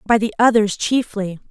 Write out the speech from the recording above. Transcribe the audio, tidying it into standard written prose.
by the others chiefly.